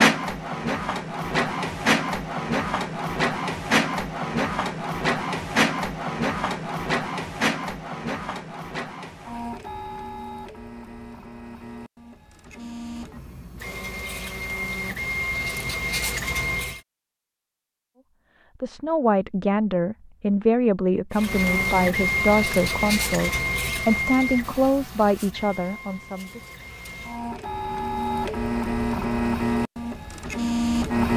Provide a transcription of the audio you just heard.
The snow-white gander, invariably accompanied by his darker consort, and standing close by each other on some distance.